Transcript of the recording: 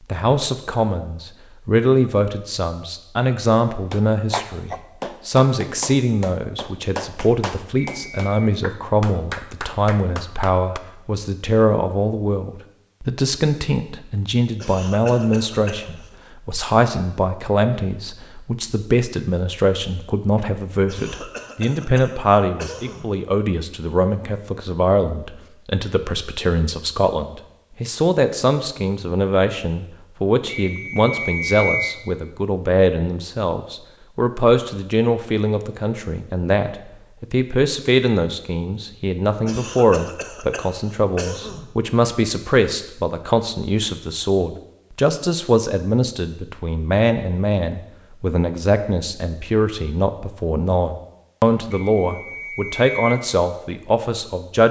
The House of Commons readily voted sums unexampled in our history, sums exceeding those which had supported the fleets and armies of Cromwell at the time when his power was the terror of all the world. The discontent engendered by maladministration was heightened by calamities which the best administration could not have averted. The Independent party was equally odious to the Roman Catholics of Ireland and to the Presbyterians of Scotland. He saw that some schemes of innovation, for which he had once been zealous, whether good or bad in themselves, were opposed to the general feeling of the country, and that, if he persevered in those schemes, he had nothing before him but constant troubles, which must be suppressed by the constant use of the sword. Justice was administered between man and man with an exactness and purity not before known to the law, would take on itself the office of judging